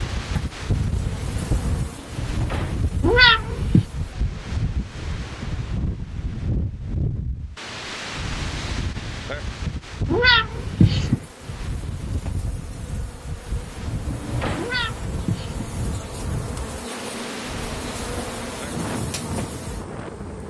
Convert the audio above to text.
(no speech)